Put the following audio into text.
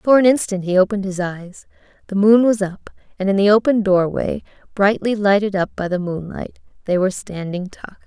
For an instant he opened his eyes. The moon was up, and in the open doorway, brightly lighted up by the moonlight, they were standing Tuck.